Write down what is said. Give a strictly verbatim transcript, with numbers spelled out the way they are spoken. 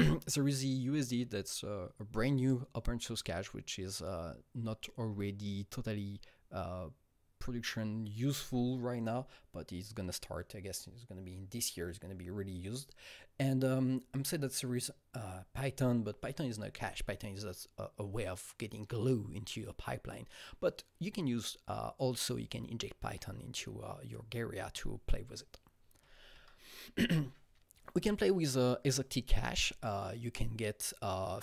there is the U S D that's uh, a brand new open source cache, which is uh, not already totally uh, production useful right now, but it's gonna start, I guess it's gonna be in this year, it's gonna be really used. And um, I'm saying that there is uh, Python, but Python is not cache. Python is a, a way of getting glue into your pipeline. But you can use, uh, also you can inject Python into uh, your Garia to play with it. We can play with uh, exotic cache. Uh, you can get uh,